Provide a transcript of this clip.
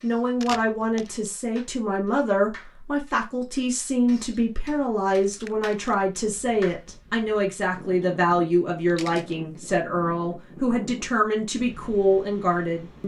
Knowing what I wanted to say to my mother, my faculties seemed to be paralyzed when I tried to say it. "I know exactly the value of your liking," said Earl, who had determined to be cool and guarded.